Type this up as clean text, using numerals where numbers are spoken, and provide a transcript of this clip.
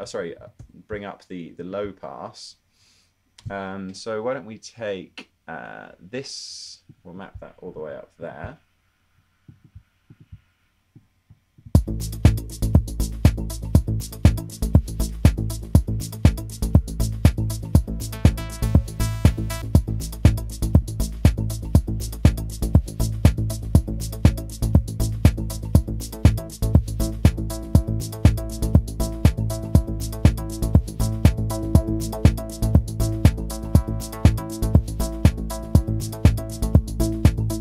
bring up the low pass. So why don't we take this, we'll map that all the way up there.